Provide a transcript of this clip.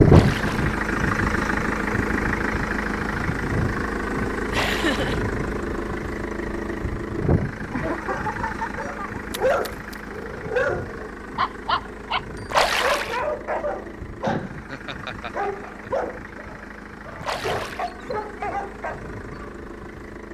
(no speech)